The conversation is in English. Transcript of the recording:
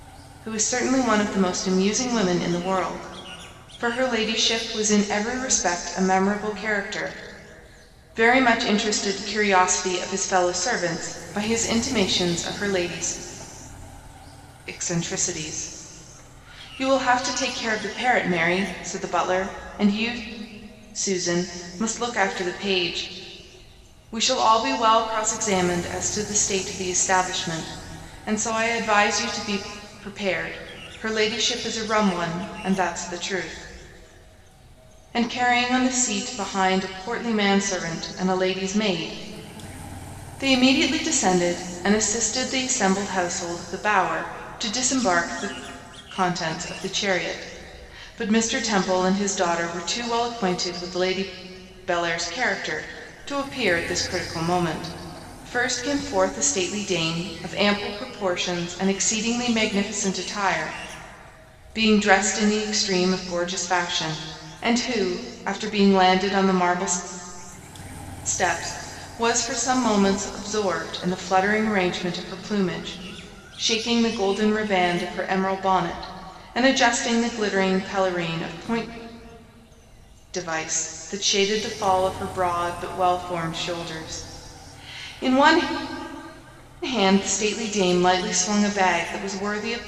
who was certainly one of the most amusing women in the world, for her ladyship was in every respect a memorable character, very much interested the curiosity of his fellow servants by his intimations of her lady's eccentricities. "You will have to take care of the parrot, Mary," said the butler, "and you, Susan, must look after the page. We shall all be well cross-examined as to the state of the establishment, and so I advise you to be prepared. Her ladyship is a rum one, and that's the truth." And carrying on the seat behind a portly manservant and a lady's maid, they immediately descended and assisted the assembled household of the Bower to disembark the contents of the chariot. But Mr. Temple and his daughter were too well acquainted with Lady Bellairs's character to appear at this critical moment. First came forth a stately dame, of ample proportions and exceedingly magnificent attire, being dressed in the extreme of gorgeous fashion, and who, after being landed on the marble steps, was for some moments absorbed in the fluttering arrangement of her plumage, shaking the golden riband of her emerald bonnet, and adjusting the glittering pelerine of point device that shaded the fall of her broad but well-formed shoulders. In one hand the stately dame lightly swung a bag that was worthy of